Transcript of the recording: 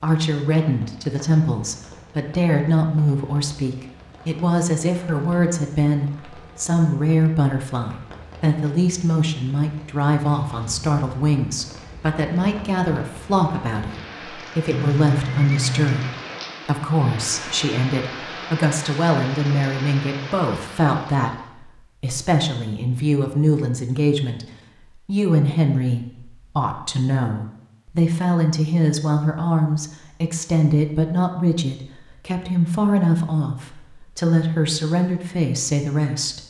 Archer reddened to the temples, but dared not move or speak. It was as if her words had been some rare butterfly, that the least motion might drive off on startled wings, but that might gather a flock about it, if it were left undisturbed. Of course, she ended, Augusta Welland and Mary Mingott both felt that, especially in view of Newland's engagement. You and Henry ought to know. They fell into his while her arms, extended but not rigid, kept him far enough off to let her surrendered face say the rest.